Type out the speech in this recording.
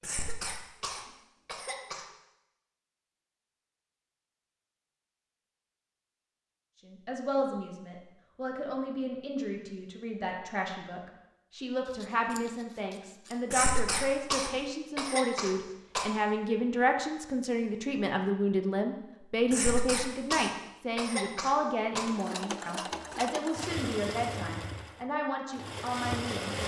As well as amusement, while it could only be an injury to you to read that trashy book. She looked her happiness and thanks, and the doctor praised her patience and fortitude, and having given directions concerning the treatment of the wounded limb, bade his little patient good night, saying he would call again in the morning, as it will soon be your bedtime, and I want you on my knee.